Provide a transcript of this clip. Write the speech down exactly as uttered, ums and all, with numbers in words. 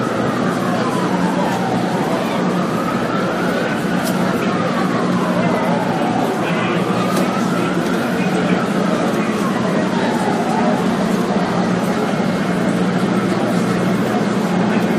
(no speech)